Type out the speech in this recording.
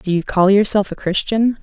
Do you call yourself a Christian?